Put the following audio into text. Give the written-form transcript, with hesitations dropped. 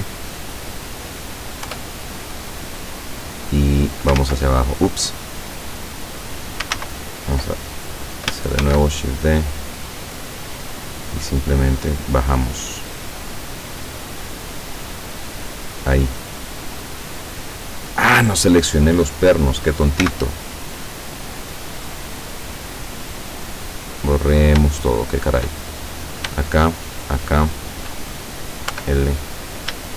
y vamos hacia abajo. Ups, vamos a hacer de nuevo Shift D y simplemente bajamos ahí. Ah, no seleccioné los pernos, qué tontito. Borremos todo, qué caray. Acá, acá, L,